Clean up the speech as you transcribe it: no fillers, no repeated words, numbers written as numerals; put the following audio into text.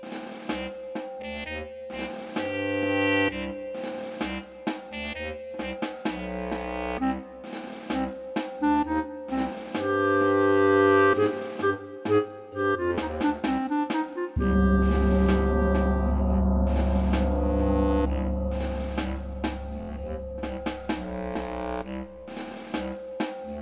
(no speech)